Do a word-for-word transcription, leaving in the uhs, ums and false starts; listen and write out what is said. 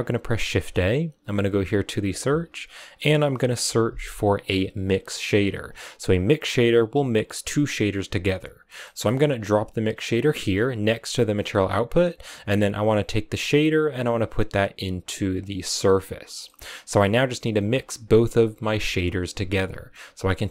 I'm going to press Shift A, I'm going to go here to the search, and I'm going to search for a mix shader. So a mix shader will mix two shaders together. So I'm going to drop the mix shader here next to the material output, and then I want to take the shader and I want to put that into the surface. So I now just need to mix both of my shaders together. So I can